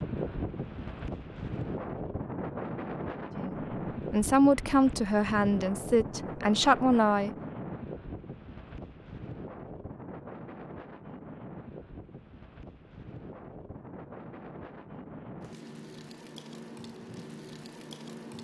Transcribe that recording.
And some would come to her hand and sit and shut one eye.